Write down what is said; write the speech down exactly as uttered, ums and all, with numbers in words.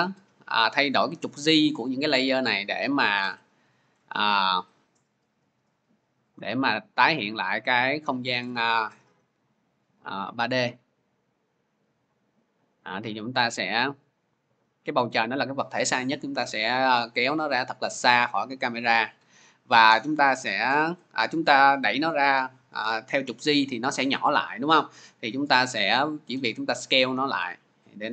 à, thay đổi cái trục G của những cái layer này để mà à, để mà tái hiện lại cái không gian à, à, ba D. À, thì chúng ta sẽ, cái bầu trời nó là cái vật thể xa nhất, chúng ta sẽ kéo nó ra thật là xa khỏi cái camera và chúng ta sẽ à, chúng ta đẩy nó ra à, theo trục G thì nó sẽ nhỏ lại, đúng không? Thì chúng ta sẽ chỉ việc chúng ta scale nó lại